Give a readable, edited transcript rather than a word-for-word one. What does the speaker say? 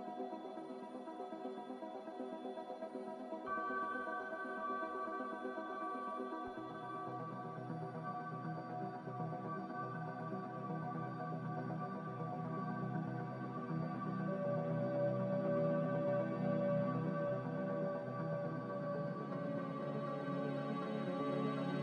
(no speech)